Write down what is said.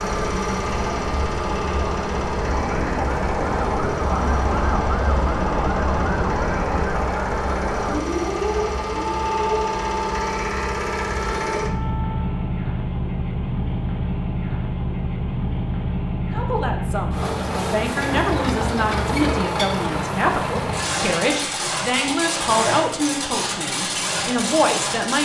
A banker never loses an opportunity of doubling his capital. Carriage, Danglars called out to his coachman in a voice that might